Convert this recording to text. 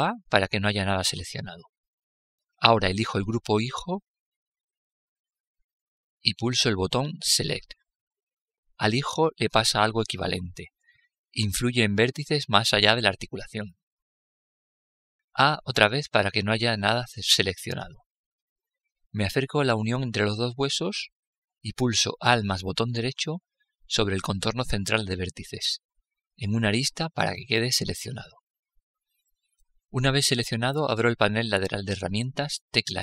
A para que no haya nada seleccionado. Ahora elijo el grupo hijo y pulso el botón Select. Al hijo le pasa algo equivalente. Influye en vértices más allá de la articulación. A otra vez para que no haya nada seleccionado. Me acerco a la unión entre los dos huesos y pulso Alt más botón derecho sobre el contorno central de vértices, en una arista para que quede seleccionado. Una vez seleccionado, abro el panel lateral de herramientas, tecla